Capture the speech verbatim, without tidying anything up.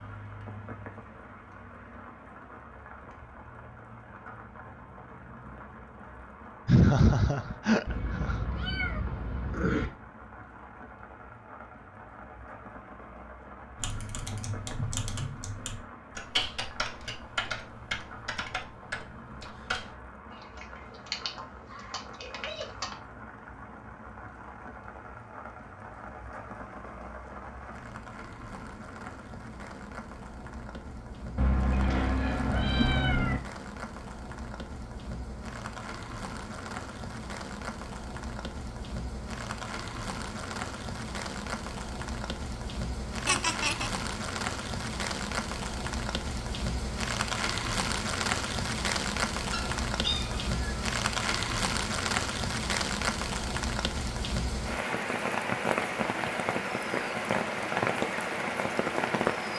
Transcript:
(no speech)